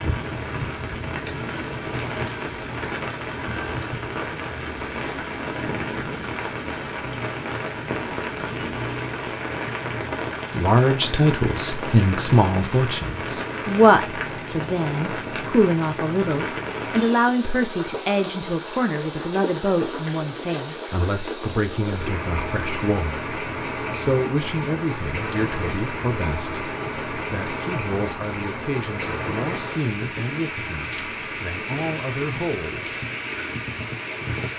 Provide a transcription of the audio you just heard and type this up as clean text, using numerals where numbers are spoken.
Large titles and small fortunes. What? Said Van, cooling off a little, and allowing Percy to edge into a corner with the beloved boat on one sail. Unless the breaking out of a fresh war. So, wishing everything, dear Toby, for best, that keyholes are the occasions of more seeing and wickedness than all other holes.